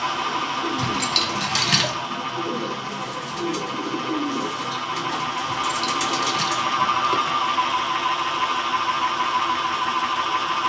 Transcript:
(no speech)